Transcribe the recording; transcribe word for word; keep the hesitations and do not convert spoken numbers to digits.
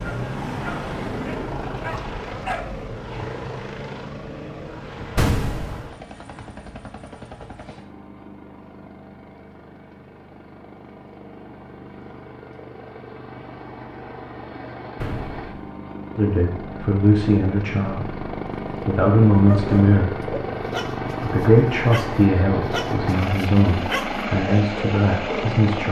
Livid for Lucy and her child, without a moment's demur. The great trust he held was not his own, and as to that, was his child.